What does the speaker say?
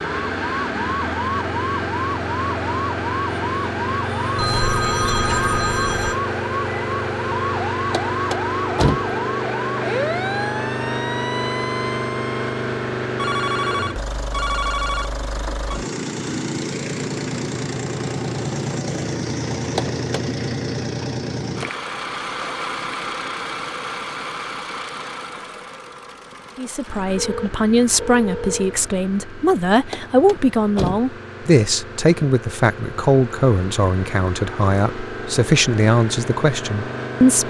Be surprised your companion sprang up as he exclaimed, "Mother, I won't be gone long." This, taken with the fact that cold currents are encountered high up, sufficiently answers the question.